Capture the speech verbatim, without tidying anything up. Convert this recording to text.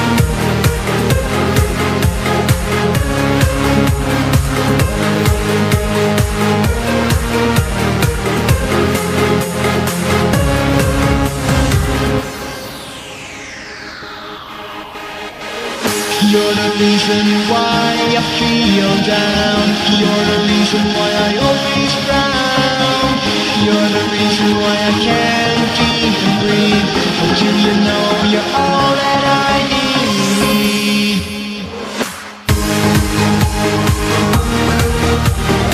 You're the reason why I feel down. You're the reason why I always frown. You're the reason why I can't even breathe. Do you know you're all that I need?